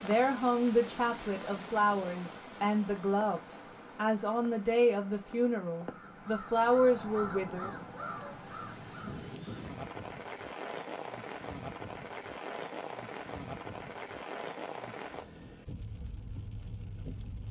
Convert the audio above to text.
There hung the chaplet of flowers, and the gloves, as on the day of the funeral. The flowers were withered.